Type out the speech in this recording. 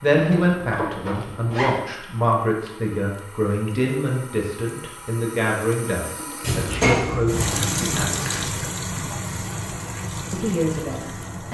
Then he went back to them and watched Margaret's figure growing dim and distant in the gathering dusk as she approached the house. 50 years ago,